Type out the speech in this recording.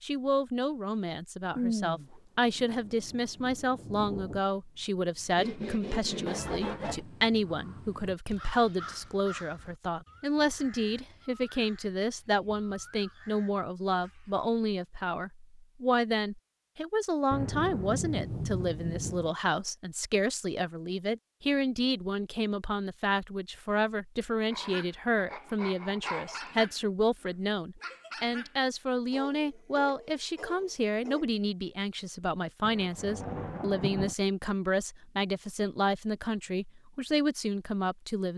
She wove no romance about herself. I should have dismissed myself long ago, she would have said, tempestuously, to anyone who could have compelled the disclosure of her thought. Unless, indeed, if it came to this, that one must think no more of love, but only of power. Why then, it was a long time, wasn't it, to live in this little house, and scarcely ever leave it? Here indeed one came upon the fact which forever differentiated her from the adventuress, had Sir Wilfrid known. And as for Leone, well, if she comes here, nobody need be anxious about my finances, living in the same cumbrous, magnificent life in the country, which they would soon come up to live in.